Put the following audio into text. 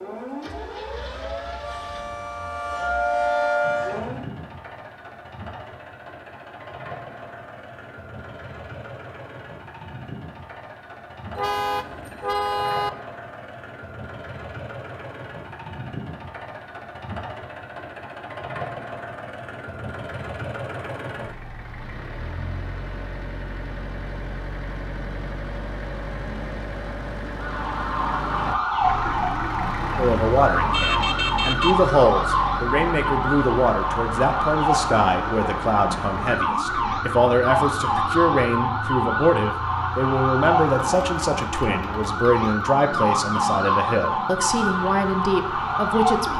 Of the water, and through the holes, the Rainmaker blew the water towards that part of the sky where the clouds hung heaviest. If all their efforts to procure rain prove abortive, they will remember that such and such a twin was buried in a dry place on the side of a hill, exceeding wide and deep, of which its